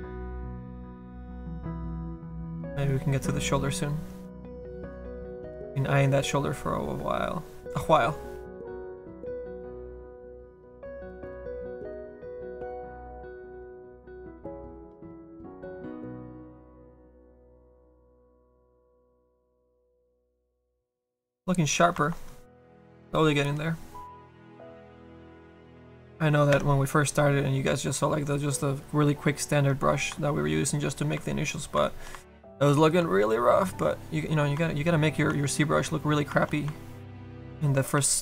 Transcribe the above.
Maybe we can get to the shoulder soon. Been eyeing that shoulder for a while. Looking sharper. Slowly getting there. I know that when we first started and you guys just saw like just a really quick standard brush that we were using just to make the initial spot. It was looking really rough, but you know you gotta make your ZBrush look really crappy in the first